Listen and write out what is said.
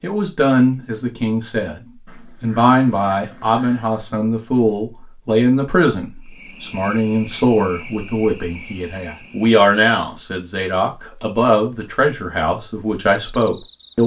It was done as the king said, and by and by Ibn Hassan the fool lay in the prison, smarting and sore with the whipping he had had. "We are now," said Zadok, "above the treasure house of which I spoke.